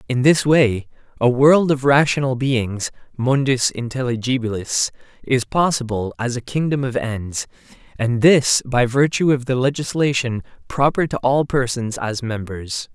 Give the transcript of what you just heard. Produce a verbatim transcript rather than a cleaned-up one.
In this way, a world of rational beings, mundus intelligibilis, is possible as a kingdom of ends, and this by virtue of the legislation proper to all persons as members.